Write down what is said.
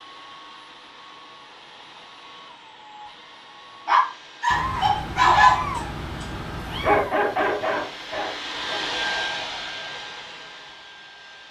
(no speech)